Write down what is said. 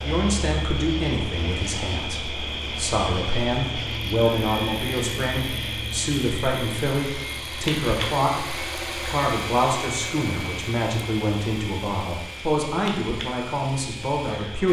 Bjornstad could do anything with his hands. Solder a pan, weld an automobile spring, soothe a frightened filly, tinker a clock, carve a Gloucester schooner which magically went into a bottle. Suppose I do it when I call Mrs. Bogart a pure